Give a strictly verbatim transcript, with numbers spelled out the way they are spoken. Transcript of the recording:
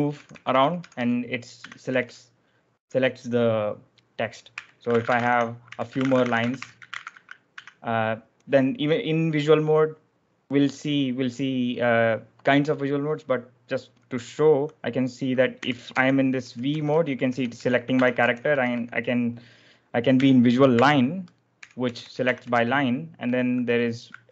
move around and it selects selects the text. So if I have a few more lines, uh, then even in visual mode, we'll see we'll see uh, kinds of visual modes. But just to show, I can see that if I'm in this V mode, you can see it's selecting by character, and I can I can be in visual line, which selects by line, and then there is